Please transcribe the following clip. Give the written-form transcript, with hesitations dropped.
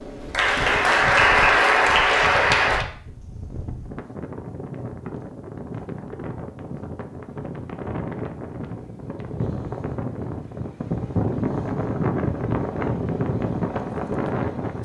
(no speech)